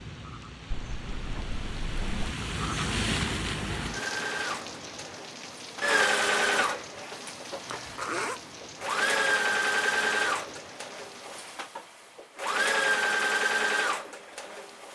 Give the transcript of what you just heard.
(no speech)